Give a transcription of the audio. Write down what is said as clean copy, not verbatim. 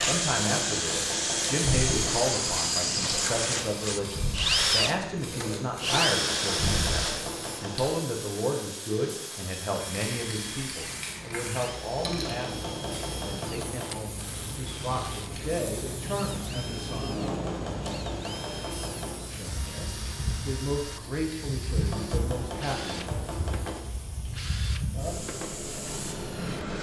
Sometime afterward, Jim Hay was called upon by some professors of religion. They asked him if he was not tired of serving the devil, and told him that the Lord was good and had helped many of his people, and would help all who asked him and take them home. He swapped the day to turn as the sun. Did most gracefully serve, but most happy.